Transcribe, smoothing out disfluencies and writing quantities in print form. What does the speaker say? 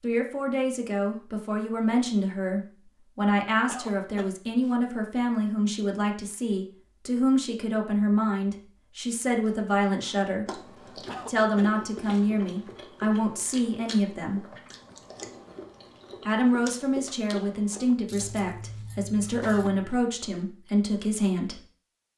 3 or 4 days ago, before you were mentioned to her, when I asked her if there was anyone of her family whom she would like to see, to whom she could open her mind, she said with a violent shudder, "Tell them not to come near me. I won't see any of them." Adam rose from his chair with instinctive respect as Mr. Irwin approached him and took his hand.